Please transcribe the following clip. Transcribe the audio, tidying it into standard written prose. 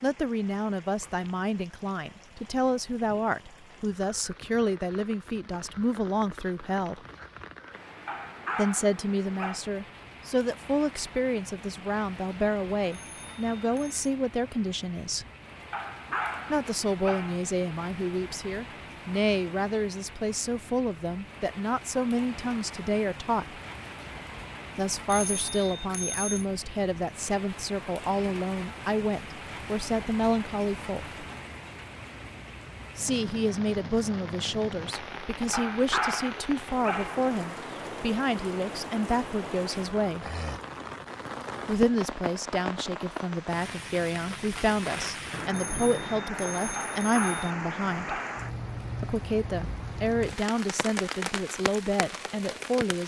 Let the renown of us thy mind incline, to tell us who thou art, who thus securely thy living feet dost move along through hell. Then said to me the Master, So that full experience of this round thou bear away, now go and see what their condition is. Not the sole Bolognese am I who weeps here. Nay, rather is this place so full of them, that not so many tongues today are taught. Thus farther still upon the outermost head of that 7th circle all alone I went, where sat the melancholy folk. See, he has made a bosom of his shoulders, because he wished to see too far before him. Behind he looks, and backward goes his way. Within this place, down shaketh from the back of Geryon, we found us, and the poet held to the left, and I moved on behind. A Querqueta, ere it down descendeth into its low bed, and at Forli is